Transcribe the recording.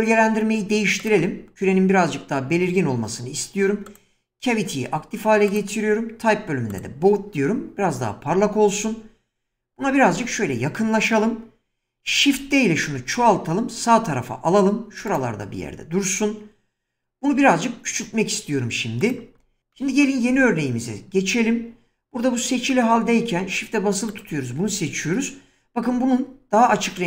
Gölgelendirmeyi değiştirelim. Kürenin birazcık daha belirgin olmasını istiyorum. Cavity'yi aktif hale getiriyorum. Type bölümünde de both diyorum. Biraz daha parlak olsun. Buna birazcık şöyle yakınlaşalım. Shift D ile şunu çoğaltalım. Sağ tarafa alalım. Şuralarda bir yerde dursun. Bunu birazcık küçültmek istiyorum şimdi. Şimdi gelin yeni örneğimize geçelim. Burada bu seçili haldeyken Shift'e basılı tutuyoruz. Bunu seçiyoruz. Bakın bunun daha açık renk